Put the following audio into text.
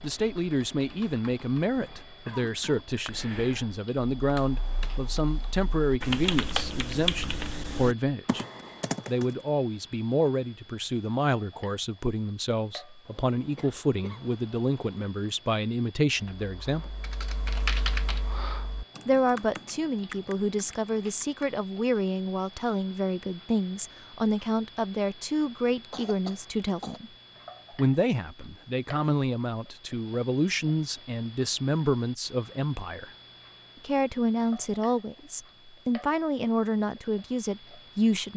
The state leaders may even make a merit of their surreptitious invasions of it on the ground of some temporary convenience, exemption, or advantage. They would always be more ready to pursue the milder course of putting themselves upon an equal footing with the delinquent members by an imitation of their example. There are but too many people who discover the secret of wearying while telling very good things on account of their too great eagerness to tell them. When they happen, they commonly amount to revolutions and dismemberments of empire. Care to announce it always, and finally, in order not to abuse it, you should